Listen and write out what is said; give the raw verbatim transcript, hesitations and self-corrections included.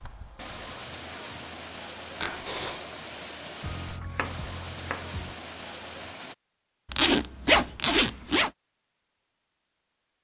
(no speech)